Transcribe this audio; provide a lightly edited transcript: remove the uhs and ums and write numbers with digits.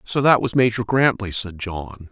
"So that was Major Grantley," said John.